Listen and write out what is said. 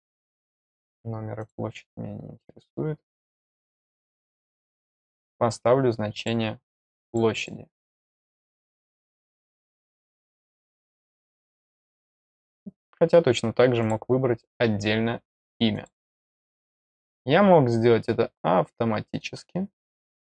Номер и площадь меня не интересует. Поставлю значение площади. Хотя точно так же мог выбрать отдельно имя. Я мог сделать это автоматически.